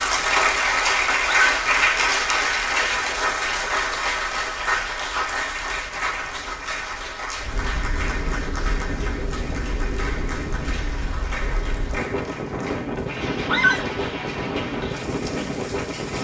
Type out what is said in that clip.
(no speech)